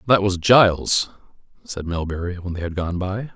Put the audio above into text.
"That was Giles," said Melbury when they had gone by.